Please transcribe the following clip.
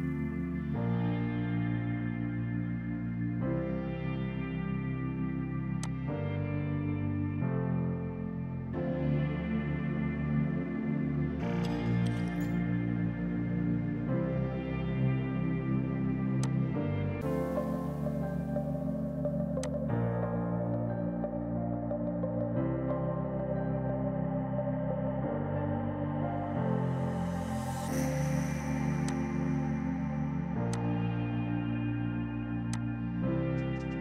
(no speech)